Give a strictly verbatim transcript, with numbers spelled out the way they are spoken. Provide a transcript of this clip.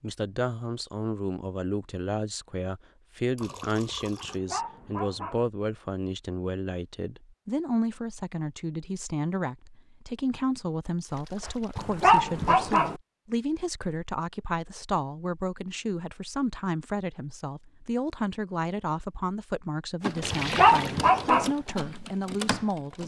Mister Durham's own room overlooked a large square filled with ancient trees and was both well-furnished and well-lighted. Then only for a second or two did he stand erect, taking counsel with himself as to what course he should pursue. Leaving his critter to occupy the stall where Broken Shoe had for some time fretted himself, the old hunter glided off upon the footmarks of the dismounted rider. There was no turf, and the loose mold was